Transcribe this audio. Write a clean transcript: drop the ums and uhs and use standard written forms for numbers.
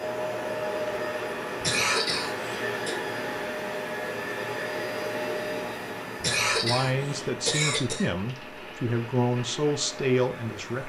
Lines that seem to him to have grown so stale and disreputable